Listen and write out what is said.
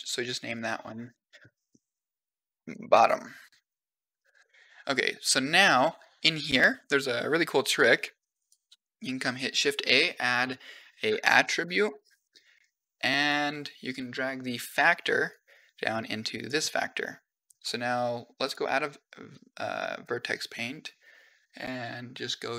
So just name that one bottom. Okay, so now in here, there's a really cool trick. You can come hit Shift A, add a attribute, and you can drag the factor down into this factor. So now let's go out of Vertex Paint and just go